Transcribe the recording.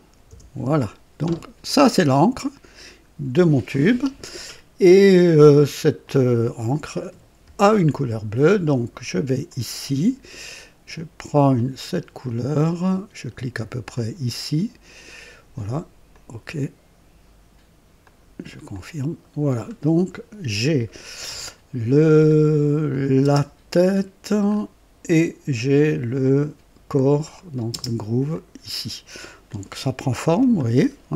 Voilà, donc ça c'est l'encre de mon tube. Et cette encre a une couleur bleue, donc je vais ici, je prends cette couleur, je clique à peu près ici, voilà, ok, je confirme, voilà, donc j'ai la tête et j'ai le corps, donc le groove ici, donc ça prend forme, vous voyez.